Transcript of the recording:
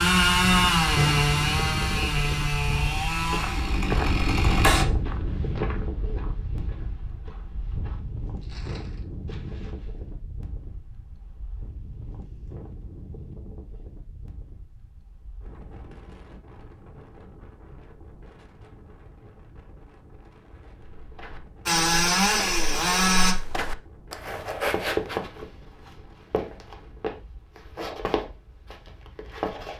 (no speech)